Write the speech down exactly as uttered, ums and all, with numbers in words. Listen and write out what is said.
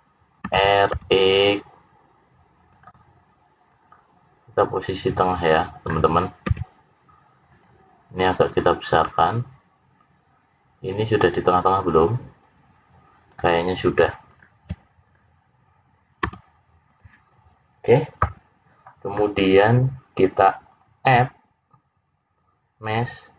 R X. Kita posisi tengah ya teman-teman. Ini agak kita besarkan. Ini sudah di tengah-tengah belum? Kayaknya sudah. Oke. Kemudian kita add mesh